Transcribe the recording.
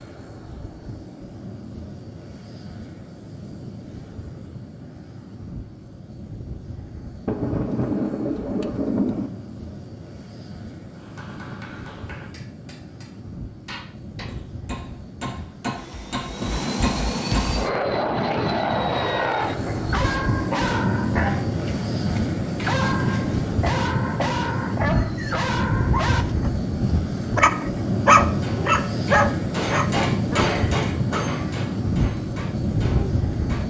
(no speech)